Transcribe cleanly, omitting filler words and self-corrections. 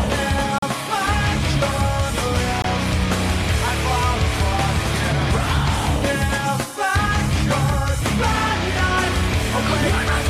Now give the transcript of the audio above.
(no speech)